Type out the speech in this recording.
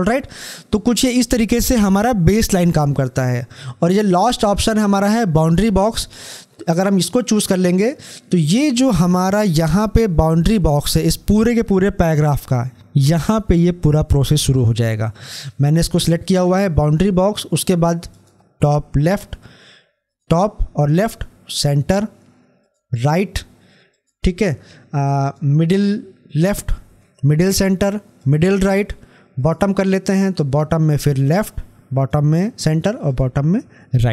Right. तो कुछ ये इस तरीके से हमारा बेस लाइन काम करता है। और ये लास्ट ऑप्शन हमारा है बाउंड्री बॉक्स। अगर हम इसको चूज़ कर लेंगे तो ये जो हमारा यहाँ पे बाउंड्री बॉक्स है इस पूरे के पूरे पैराग्राफ का, यहाँ पे ये पूरा प्रोसेस शुरू हो जाएगा। मैंने इसको सिलेक्ट किया हुआ है बाउंड्री बॉक्स, उसके बाद टॉप लेफ़्ट, टॉप और लेफ़्ट, सेंटर, राइट, ठीक है, middle left, middle centre, middle right, bottom कर लेते हैं तो बॉटम में फिर लेफ़्ट, बॉटम में सेंटर और बॉटम में राइट।